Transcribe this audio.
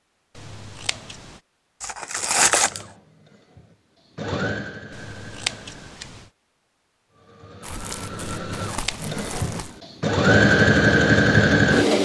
(no speech)